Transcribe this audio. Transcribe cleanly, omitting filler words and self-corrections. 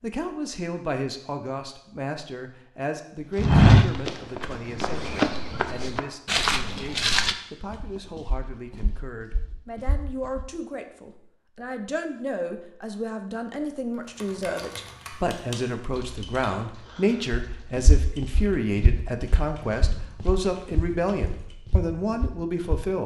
The Count was hailed by his august master as the great German of the 20th century, and in this appreciation the populace wholeheartedly concurred. Madame, you are too grateful, and I don't know as we have done anything much to deserve it. But as it approached the ground, nature, as if infuriated at the conquest, rose up in rebellion. More than one will be fulfilled.